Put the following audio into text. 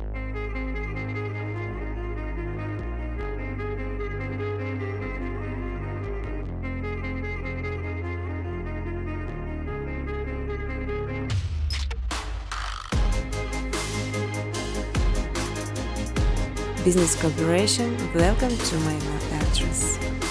Business cooperation, welcome to my email address.